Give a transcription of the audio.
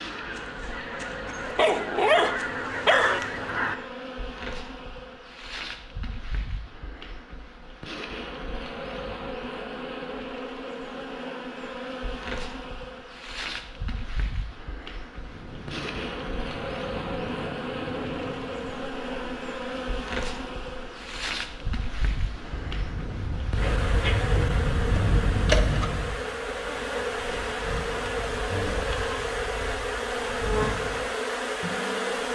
(no speech)